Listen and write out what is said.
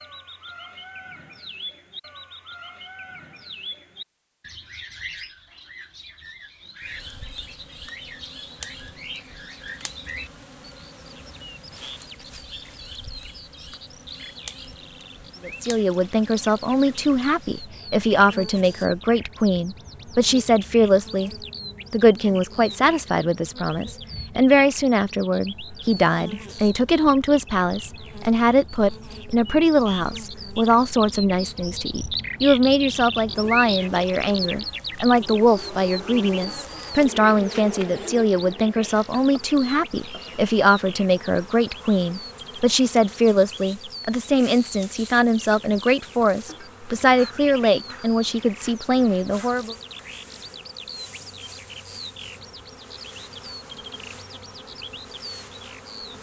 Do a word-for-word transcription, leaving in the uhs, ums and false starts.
Celia would think herself only too happy if he offered to make her a great queen, but she said fearlessly. The good king was quite satisfied with this promise, and very soon afterward he died, and he took it home to his palace and had it put in a pretty little house with all sorts of nice things to eat. You have made yourself like the lion by your anger, and like the wolf by your greediness. Prince Darling fancied that Celia would think herself only too happy if he offered to make her a great queen, but she said fearlessly. At the same instant he found himself in a great forest, beside a clear lake in which he could see plainly the horrible...